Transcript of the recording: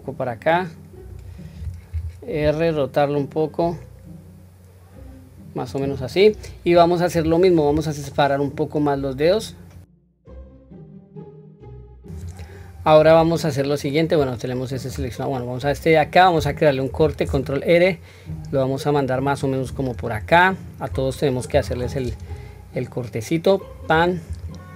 Para acá, R, rotarlo un poco, más o menos así, y vamos a hacer lo mismo, vamos a separar un poco más los dedos. Ahora vamos a hacer lo siguiente, bueno, tenemos este seleccionado, bueno, vamos a este de acá, vamos a crearle un corte, control R, lo vamos a mandar más o menos como por acá, a todos tenemos que hacerles el cortecito, pan,